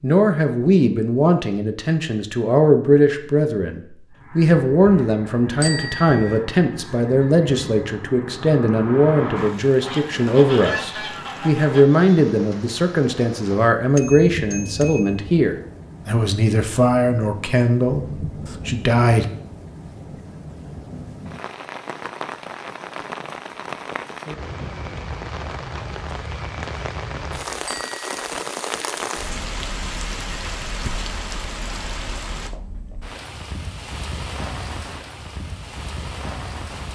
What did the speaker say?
Nor have we been wanting in attentions to our British brethren. We have warned them from time to time of attempts by their legislature to extend an unwarrantable jurisdiction over us. We have reminded them of the circumstances of our emigration and settlement here. There was neither fire nor candle. She died.